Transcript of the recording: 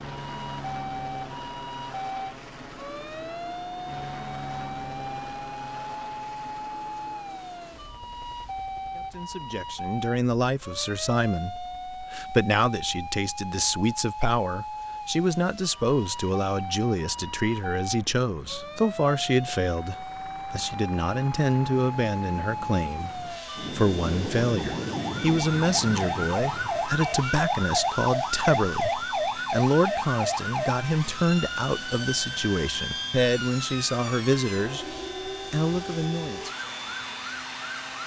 Kept in subjection during the life of Sir Simon, but now that she had tasted the sweets of power, she was not disposed to allow Julius to treat her as he chose. So far she had failed, that she did not intend to abandon her claim for one failure. He was a messenger boy at a tobacconist called Teberley, and Lord Coniston got him turned out of the situation. Head when she saw her visitors, and a look of annoyance.